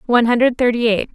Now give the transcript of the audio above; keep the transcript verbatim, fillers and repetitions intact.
one hundred thirty-eight.